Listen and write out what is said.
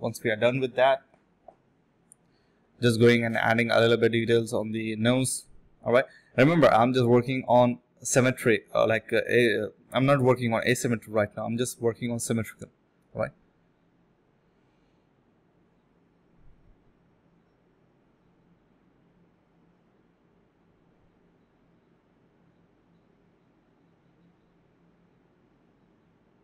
Once we are done with that, just going and adding a little bit details on the nose. All right, remember I'm just working on symmetry, I'm not working on asymmetry right now. I'm just working on symmetrical. All right.